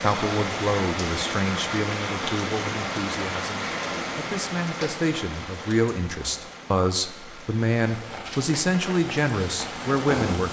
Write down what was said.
Cowperwood glowed with a strange feeling of approval and enthusiasm at this manifestation of real interest. The man was essentially generous where women were